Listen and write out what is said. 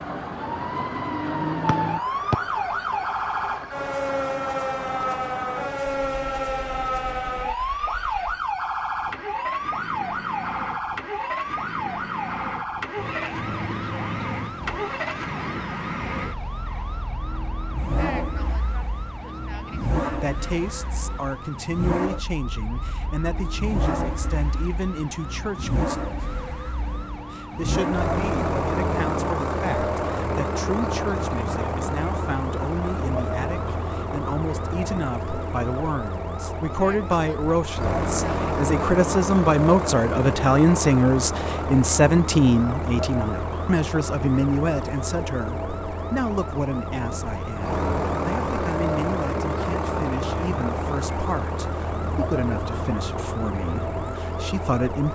That tastes are continually changing, and that the changes extend even into church music. This should not be, but it accounts for the fact that true church music is now found only in the attic and almost eaten up by the worms. Recorded by Rochlitz as a criticism by Mozart of Italian singers in 1789. Measures of a minuet and said to her, "Now look what an ass I am. I have begun a minuet and can't finish even the first part. Be good enough to finish it for me." She thought it